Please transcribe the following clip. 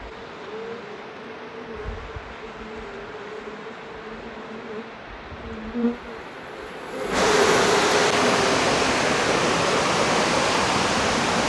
(no speech)